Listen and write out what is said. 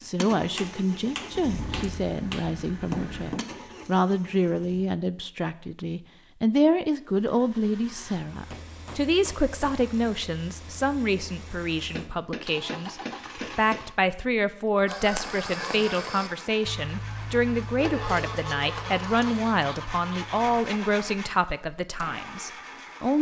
"So I should conjecture," she said, rising from her chair, rather drearily and abstractedly. "And there is good old Lady Sarah." To these quixotic notions some recent Parisian publications, backed by 3 or 4 desperate and fatal conversation, during the greater part of the night had run wild upon the all-engrossing topic of the times.